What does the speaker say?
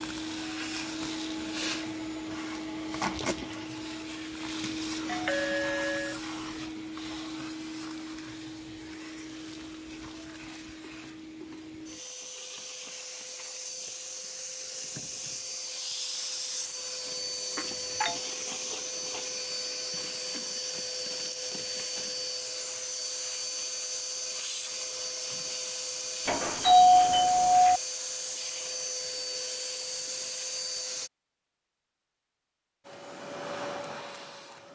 (no speech)